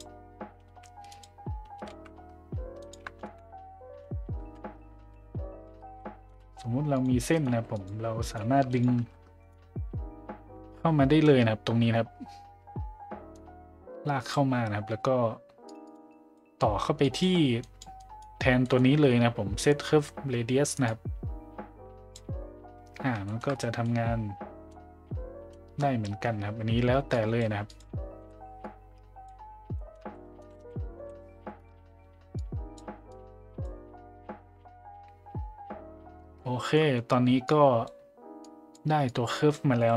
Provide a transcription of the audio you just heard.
สมมุติเรามีเส้นนะเราสามารถดึงเข้ามาได้เลยนะครับตรงนี้นะครับลากเข้ามานะครับแล้วก็ต่อเข้าไปที่แทนตัวนี้เลยนะset curve radius นะครับมันก็จะทำงานได้เหมือนกันนะครับอันนี้แล้วแต่เลยนะครับโอเคตอนนี้ก็ได้ตัว curve มาแล้ว